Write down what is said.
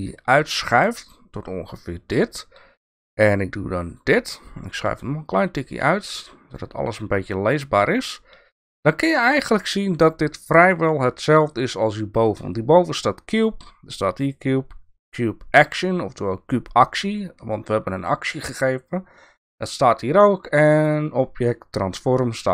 die uitschuift tot ongeveer dit. En ik doe dan dit. Ik schuif hem nog een klein tikje uit, zodat alles een beetje leesbaar is. Dan kun je eigenlijk zien dat dit vrijwel hetzelfde is als hierboven. Want hierboven staat cube, er staat hier cube action, oftewel cube actie, want we hebben een actie gegeven. Dat staat hier ook en object transform staat